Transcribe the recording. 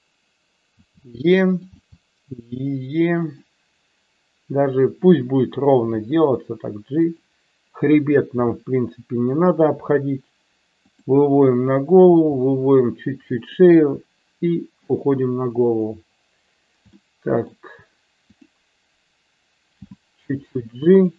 даже пусть будет ровно делаться, так G. Хребет нам в принципе не надо обходить. Выводим на голову, выводим чуть-чуть шею и уходим на голову. Так, чуть-чуть G.